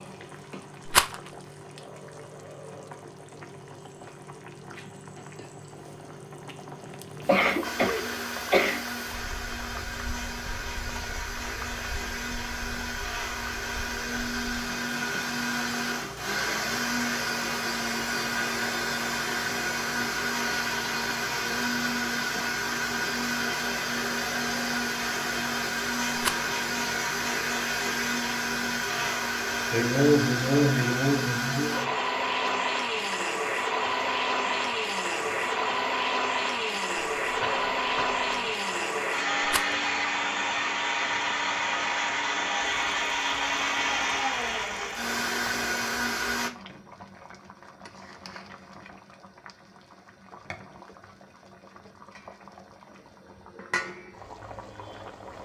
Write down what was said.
(no speech)